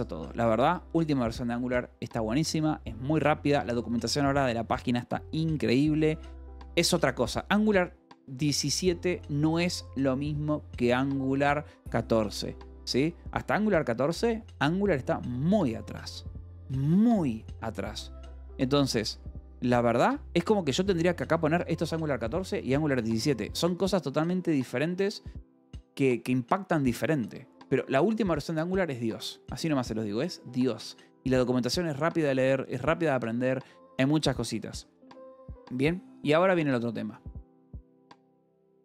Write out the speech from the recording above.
todo. La verdad, última versión de Angular está buenísima, es muy rápida, la documentación ahora de la página está increíble. Es otra cosa. Angular 17 no es lo mismo que Angular 14, ¿sí? Hasta Angular 14, Angular está muy atrás. Muy atrás. Entonces, la verdad es como que yo tendría que acá poner esto es Angular 14 y Angular 17. Son cosas totalmente diferentes que impactan diferente. Pero la última versión de Angular es Dios. Así nomás se los digo, es Dios. Y la documentación es rápida de leer, es rápida de aprender. Hay muchas cositas. Bien, y ahora viene el otro tema.